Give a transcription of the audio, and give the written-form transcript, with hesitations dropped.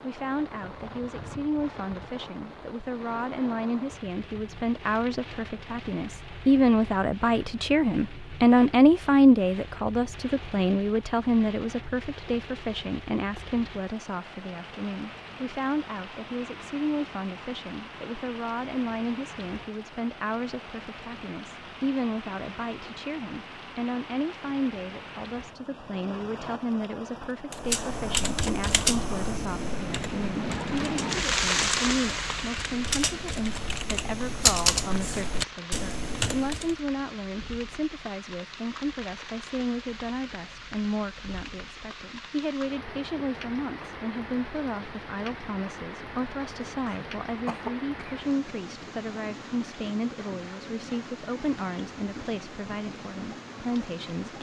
We found out that he was exceedingly fond of fishing, that with a rod and line in his hand he would spend hours of perfect happiness, even without a bite to cheer him. And on any fine day that called us to the plain, we would tell him that it was a perfect day for fishing, and ask him to let us off for the afternoon. We found out that he was exceedingly fond of fishing, that with a rod and line in his hand he would spend hours of perfect happiness, even without a bite to cheer him. And on any fine day that called us to the plain, we would tell him that it was a perfect day for fishing, and ask him to let us off for the afternoon. We would exhibit him as the meanest, most contemptible insect that ever crawled on the surface of the earth. When lessons were not learned, he would sympathize with and comfort us by saying we had done our best, and more could not be expected. He had waited patiently for months, and had been put off with idle promises, or thrust aside, while every greedy, pushing priest that arrived from Spain and Italy was received with open arms and a place provided for him. Plantations